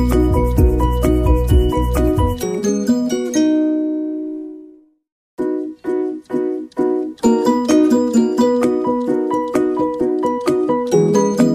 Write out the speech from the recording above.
(no speech)